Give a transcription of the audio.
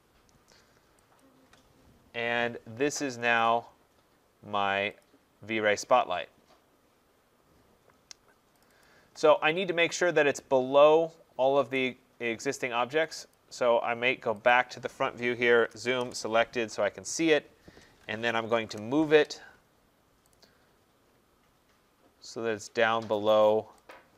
And this is now my V-Ray spotlight. So I need to make sure that it's below all of the existing objects. So I may go back to the front view here, zoom, selected so I can see it, and then I'm going to move it so that it's down below